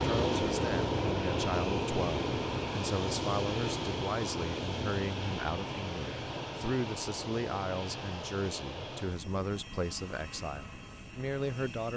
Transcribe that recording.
Charles was then only a child of 12, and so his followers did wisely in hurrying him out of England, through the Scilly Isles and Jersey, to his mother's place of exile. Merely her daughter